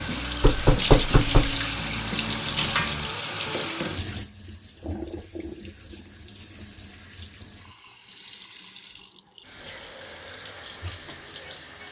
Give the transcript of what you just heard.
(no speech)